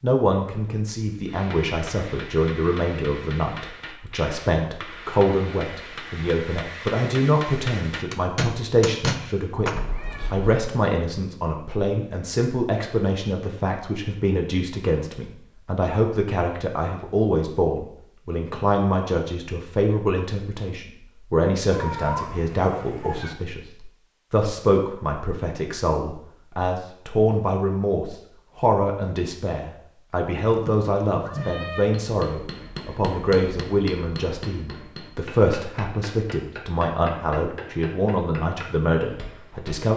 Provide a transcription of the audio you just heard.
No one can conceive the anguish I suffered during the remainder of the night, which I spent, cold and wet, in the open air. But I do not pretend that my protestations should acquit me. I rest my innocence on a plain and simple explanation of the facts which have been adduced against me, and I hope the character I have always borne will incline my judges to a favourable interpretation, where any circumstance appears doubtful or suspicious. Thus spoke my prophetic soul, as, torn by remorse, horror, and despair, I beheld those I loved spend vain sorrow upon the graves of William and Justine. The first hapless victims to my unhallowed, she had worn on the night of the murder, had discovered